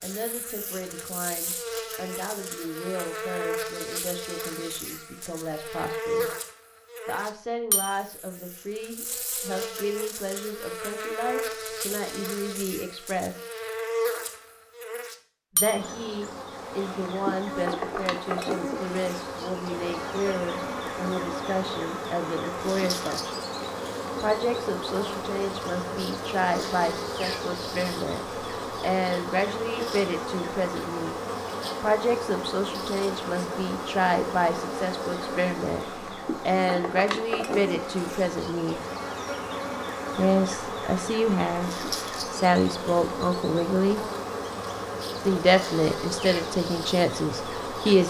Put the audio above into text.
Another temporary decline undoubtedly will occur when industrial conditions become less prosperous. The offsetting loss of the free, health-giving pleasures of country life cannot easily be expressed. That he is the one best prepared to assume the risk will be made clearer in the discussion of the employer's function. Projects of social change must be tried by successful experiment and gradually fitted to present need. Projects of social change must be tried by successful experiment and gradually fitted to present need. Yes, I see you have, Sally spoke Uncle Wiggily. Think definite instead of taking chances. He is